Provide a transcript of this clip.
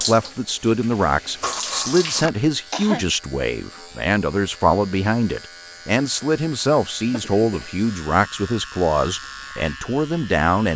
cleft that stood in the rocks, Slid sent his hugest wave, and others followed behind it, and Slid himself seized hold of huge rocks with his claws, and tore them down